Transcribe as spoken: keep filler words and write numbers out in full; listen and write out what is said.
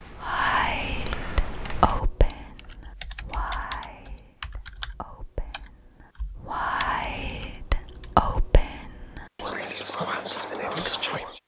Wide open, wide open, wide open.